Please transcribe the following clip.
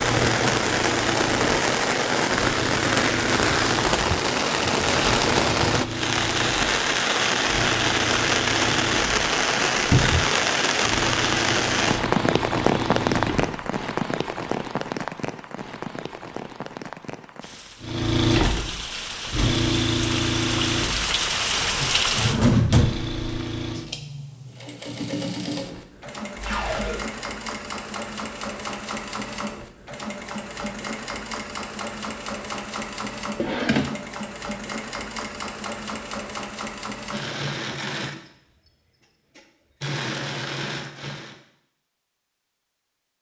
(no speech)